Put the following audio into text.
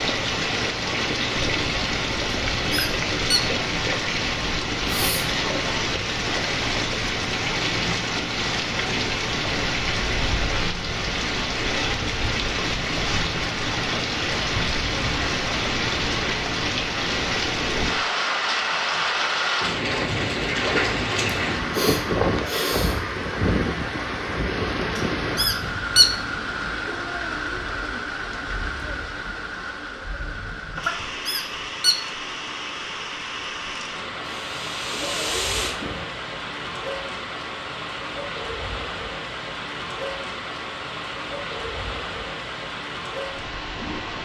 (no speech)